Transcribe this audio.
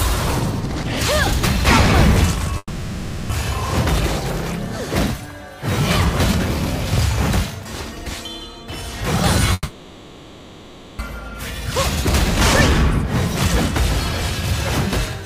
(no speech)